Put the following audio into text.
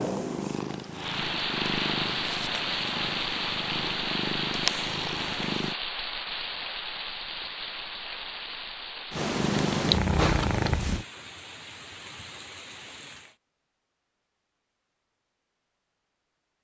(no speech)